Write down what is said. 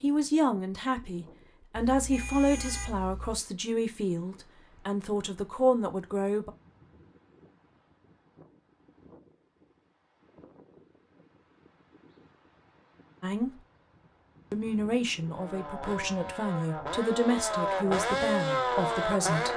He was young and happy, and as he followed his plough across the dewy field and thought of the corn that would grow remuneration of a proportionate value to the domestic who is the bearer of the present.